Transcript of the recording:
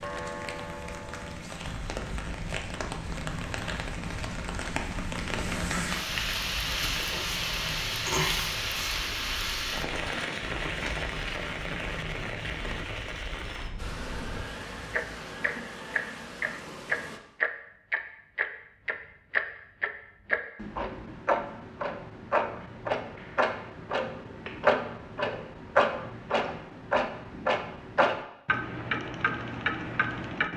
(no speech)